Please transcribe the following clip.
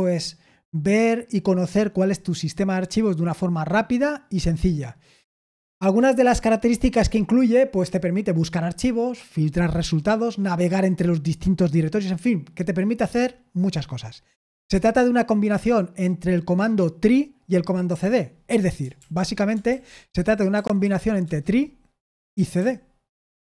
pues ver y conocer cuál es tu sistema de archivos de una forma rápida y sencilla. Algunas de las características que incluye, pues te permite buscar archivos, filtrar resultados, navegar entre los distintos directorios, en fin, que te permite hacer muchas cosas. Se trata de una combinación entre el comando tree y el comando cd. Es decir, básicamente se trata de una combinación entre tree y cd.